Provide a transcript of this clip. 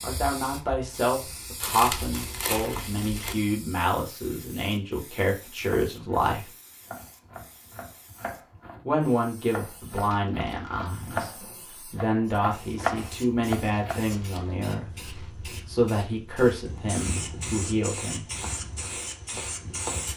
Art thou not thyself a coffin full of many-hued malices and angel caricatures of life? When one giveth the blind man eyes, then doth he see too many bad things on the earth, so that he curseth him who healed him.